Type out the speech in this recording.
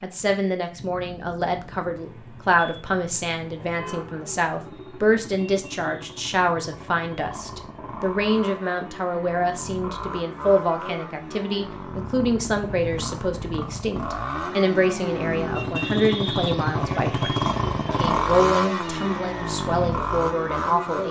At 7 the next morning, a lead-covered cloud of pumice sand advancing from the south burst and discharged showers of fine dust. The range of Mount Tarawera seemed to be in full volcanic activity, including some craters supposed to be extinct, and embracing an area of 120 miles by 20. Came rolling, tumbling, swelling forward, an awful